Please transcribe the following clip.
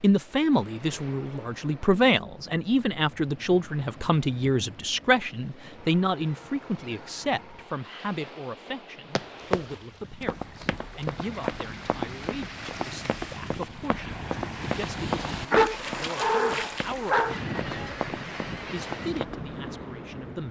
In the family this rule largely prevails, and even after the children have come to years of discretion, they not infrequently accept, from habit or affection, the will of the parents, and give up their entire wages to receive back a portion, suggesting that the use or holding power of the parents is fitted to the aspiration of the